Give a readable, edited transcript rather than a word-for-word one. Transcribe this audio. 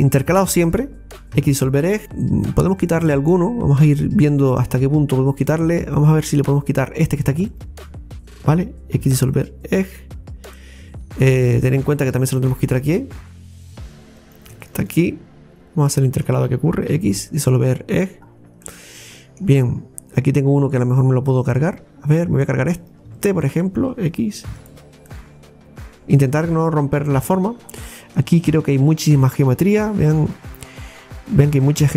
intercalados siempre. Xdisolver Egg, podemos quitarle alguno, vamos a ir viendo hasta qué punto podemos quitarle. Vamos a ver si le podemos quitar este que está aquí, ¿vale? Xdisolver Egg. Ten en cuenta que también se lo tenemos que quitar aquí, que está aquí. Vamos a hacer el intercalado que ocurre, Xdisolver Egg. Bien, aquí tengo uno que a lo mejor me lo puedo cargar. A ver, me voy a cargar este, por ejemplo, X. Intentar no romper la forma. Aquí creo que hay muchísima geometría, vean que hay mucha